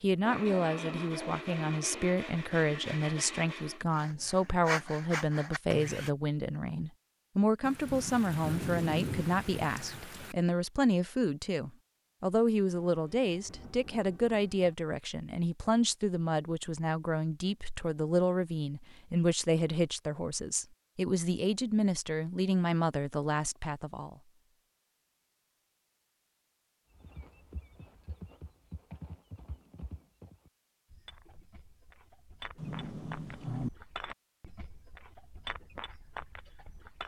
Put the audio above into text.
He had not realized that he was walking on his spirit and courage and that his strength was gone, so powerful had been the buffets of the wind and rain. A more comfortable summer home for a night could not be asked, and there was plenty of food, too. Although he was a little dazed, Dick had a good idea of direction, and he plunged through the mud which was now growing deep toward the little ravine in which they had hitched their horses. It was the aged minister leading my mother the last path of all.